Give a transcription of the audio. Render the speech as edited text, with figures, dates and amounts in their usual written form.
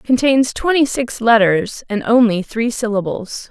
contains 26 letters and only 3 syllables.